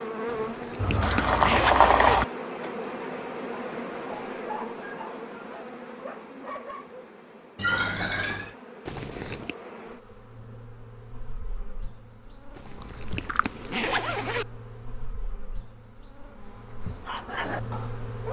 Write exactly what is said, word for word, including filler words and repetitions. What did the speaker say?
(no speech)